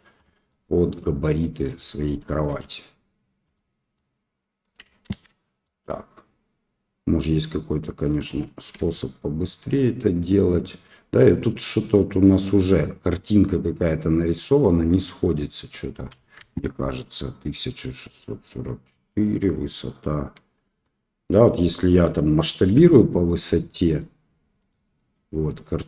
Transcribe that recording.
под габариты своей кровати. Так. Может, есть какой-то, конечно, способ побыстрее это делать. Да, и тут что-то вот у нас уже картинка какая-то нарисована, не сходится что-то. Мне кажется, 1644 высота. Да, вот если я там масштабирую по высоте, вот